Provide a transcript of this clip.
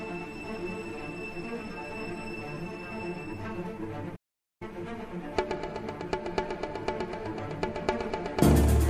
(no speech)